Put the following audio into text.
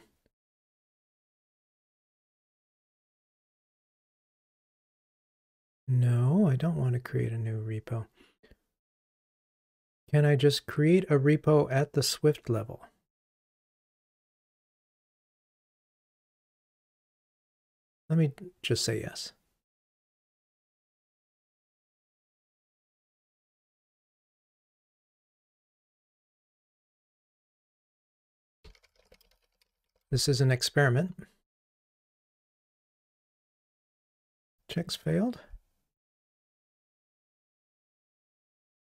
No, I don't want to create a new repo. Can I just create a repo at the Swift level? Let me just say yes. This is an experiment. Checks failed.